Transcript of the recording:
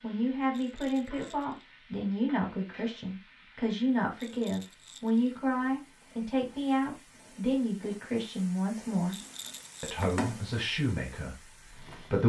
When you have me put in pitfall, then you not good Christian, 'cause you not forgive. When you cry and take me out, then you good Christian once more. At home as a shoemaker, but the